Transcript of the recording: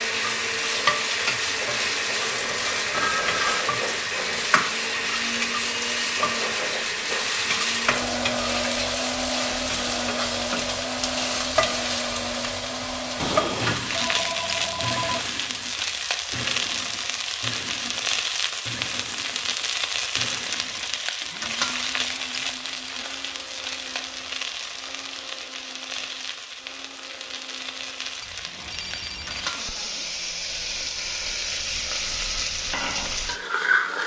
(no speech)